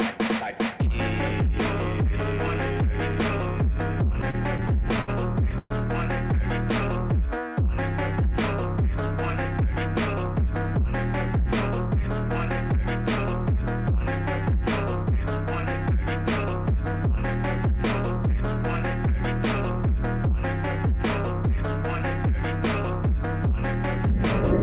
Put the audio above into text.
(no speech)